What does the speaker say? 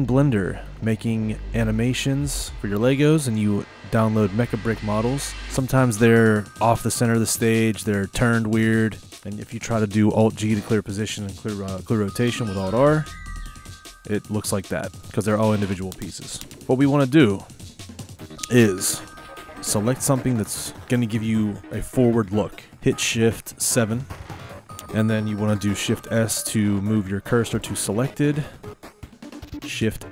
Blender, making animations for your Legos, and you download Mecha-Brick models. Sometimes they're off the center of the stage, they're turned weird, and if you try to do Alt-G to clear position and clear rotation with Alt-R, it looks like that, because they're all individual pieces. What we want to do is select something that's going to give you a forward look. Hit Shift 7, and then you want to do Shift S to move your cursor to selected. Shift